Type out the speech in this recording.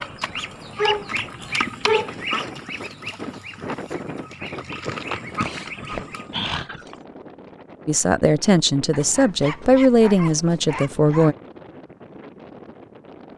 He sought their attention to the subject by relating as much of the foregoing.